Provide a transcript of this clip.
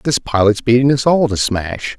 This pilot's beating us all to smash.